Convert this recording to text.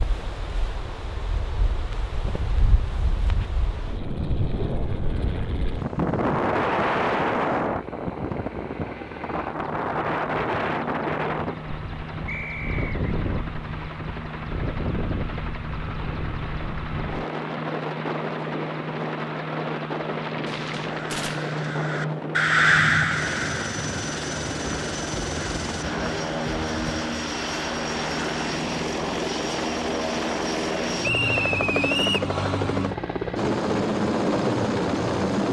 (no speech)